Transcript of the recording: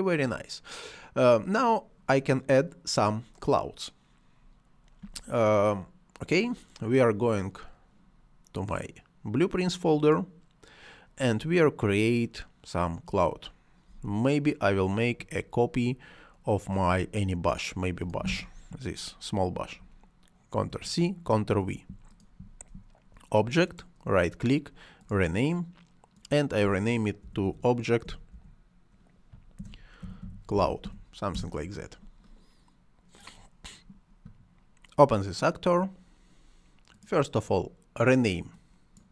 Very nice. Now I can add some clouds. Okay, we are going to my blueprints folder and we are create some cloud. Maybe I will make a copy of my any brush, maybe brush, this small brush. Ctrl C, Ctrl V. Object, right click, rename, and I rename it to object cloud, something like that. Open this actor. First of all, rename